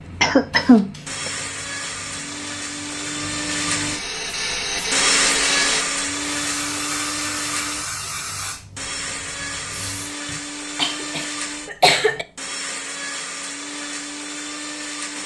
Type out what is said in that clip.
(no speech)